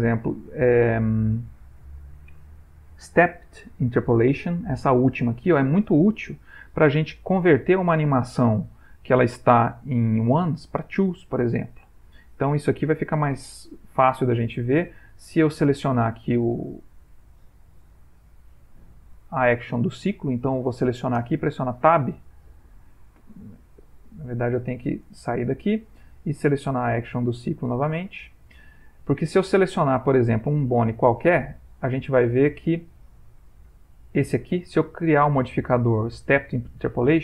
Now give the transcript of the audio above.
exemplo, Stepped Interpolation, essa última aqui, ó, é muito útil para a gente converter uma animação que ela está em ones para twos, por exemplo. Então isso aqui vai ficar mais fácil da gente ver se eu selecionar aqui a action do ciclo. Então eu vou selecionar aqui, pressionar Tab. Na verdade eu tenho que sair daqui e selecionar a action do ciclo novamente. Porque se eu selecionar, por exemplo, um bone qualquer, a gente vai ver que esse aqui, se eu criar um modificador Stepped Interpolation,